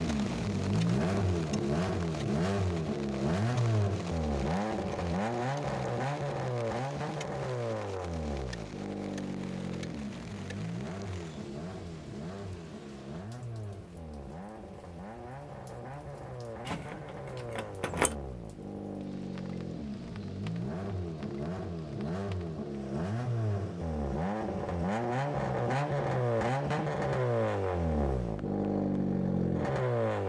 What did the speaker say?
(no speech)